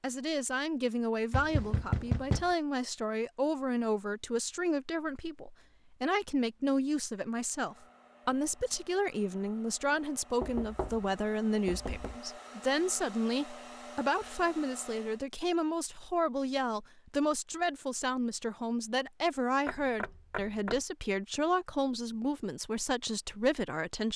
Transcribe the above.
As it is, I'm giving away valuable copy by telling my story over and over to a string of different people, and I can make no use of it myself. On this particular evening, Lestrade had spoken of the weather and the newspapers. Then suddenly, about 5 minutes later, there came a most horrible yell, the most dreadful sound, Mr. Holmes, that ever I heard. There had disappeared. Sherlock Holmes's movements were such as to rivet our attention.